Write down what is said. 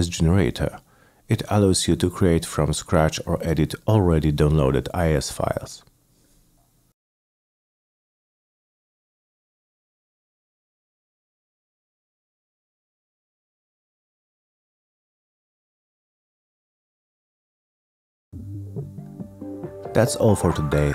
generator. It allows you to create from scratch or edit already downloaded IS files. That's all for today.